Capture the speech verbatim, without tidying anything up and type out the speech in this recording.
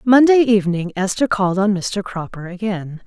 Monday evening, Esther called on Mister Cropper again.